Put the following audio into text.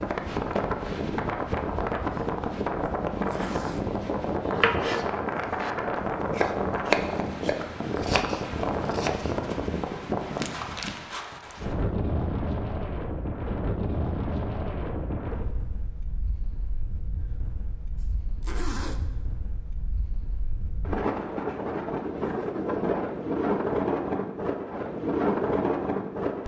(no speech)